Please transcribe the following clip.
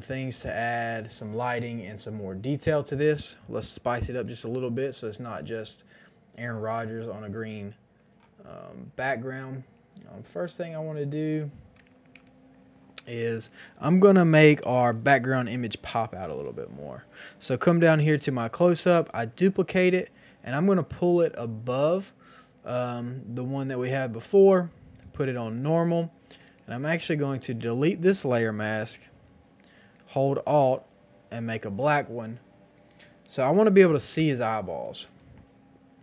things to add some lighting and some more detail to this. Let's spice it up just a little bit so it's not just Aaron Rodgers on a green background. First thing I want to do is I'm going to make our background image pop out a little bit more. So come down here to my close-up, I duplicate it, and I'm going to pull it above the one that we had before, put it on normal, and I'm actually going to delete this layer mask, hold Alt, and make a black one. So I want to be able to see his eyeballs.